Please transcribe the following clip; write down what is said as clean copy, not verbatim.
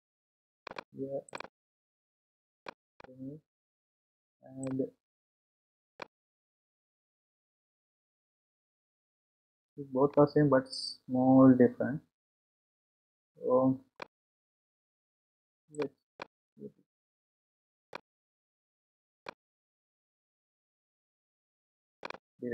ya ini ada both are same but small different. So let's